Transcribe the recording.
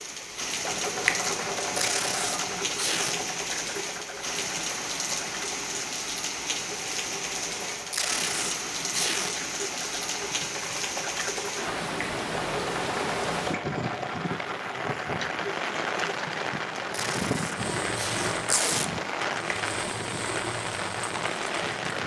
(no speech)